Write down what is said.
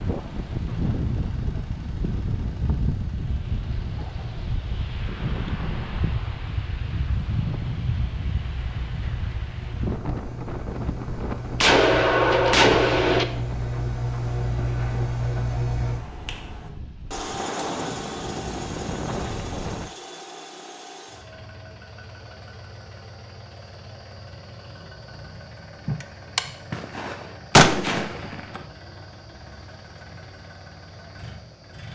(no speech)